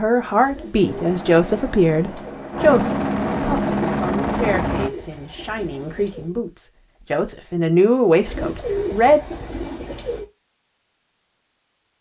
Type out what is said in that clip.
Her heart beat as Joseph appeared. Joseph, coming from the staircase in shining, creaking boots. Joseph in a new waistcoat, red